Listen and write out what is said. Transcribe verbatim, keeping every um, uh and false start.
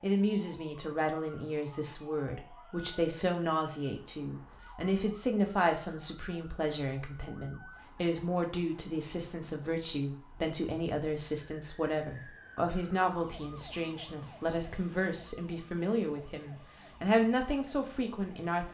It amuses me to rattle in ears this word, which they so nauseate to, and if it signifies some supreme pleasure and contentment, it is more due to the assistance of virtue than to any other assistance whatever. Of his novelty and strangeness let us converse and be familiar with him, and have nothing so frequent in our